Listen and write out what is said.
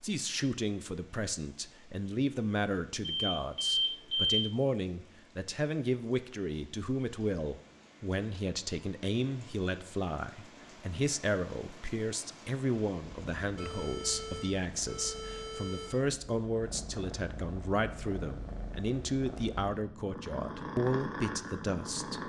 Cease shooting for the present, and leave the matter to the gods. But in the morning, let heaven give victory to whom it will. When he had taken aim, he let fly, and his arrow pierced every one of the handle holes of the axes, from the first onwards till it had gone right through them, and into the outer courtyard, or bit the dust.